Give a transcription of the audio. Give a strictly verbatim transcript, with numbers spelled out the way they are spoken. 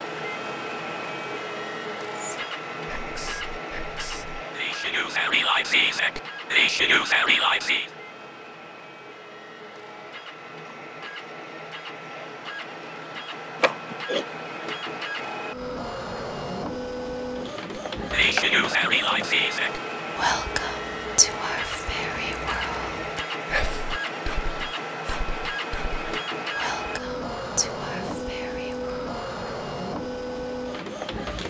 They should use every life season. They should use every life season. They should use every life season. Welcome to our fairy world. F W W W. Welcome to our fairy world.